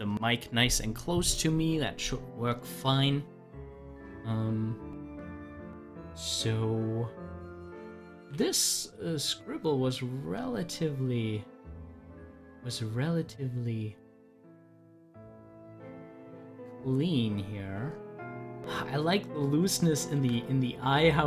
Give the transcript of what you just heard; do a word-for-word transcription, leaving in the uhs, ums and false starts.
the mic nice and close to me. That should work fine. Um, so this uh, scribble was relatively was relatively clean here. I like the looseness in the in the eye, how